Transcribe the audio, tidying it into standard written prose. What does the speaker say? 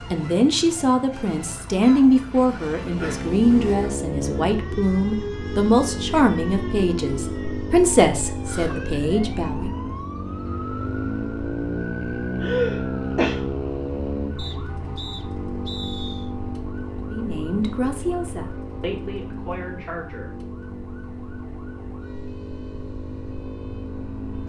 And then she saw the prince standing before her in his green dress and his white plume, the most charming of pages. "Princess," said the page, bowing. Named Graciosa. Lately acquired charger.